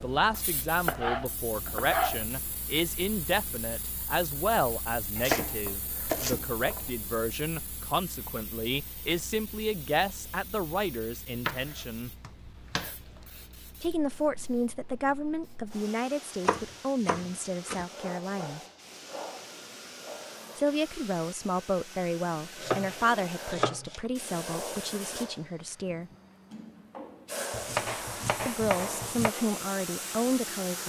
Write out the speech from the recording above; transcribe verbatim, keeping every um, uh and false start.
The last example before correction is indefinite as well as negative. The corrected version, consequently, is simply a guess at the writer's intention. Taking the forts means that the government of the United States would own them instead of South Carolina. Sylvia could row a small boat very well, and her father had purchased a pretty sailboat which he was teaching her to steer. The girls, some of whom already owned a colored